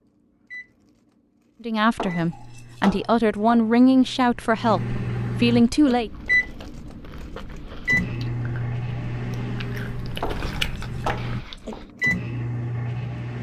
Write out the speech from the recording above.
After him, and he uttered one ringing shout for help, feeling too late.